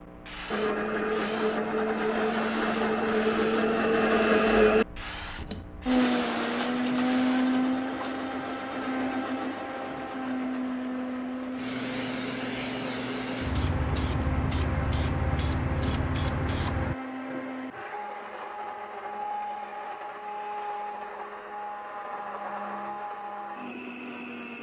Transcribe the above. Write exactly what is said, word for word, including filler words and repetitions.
(no speech)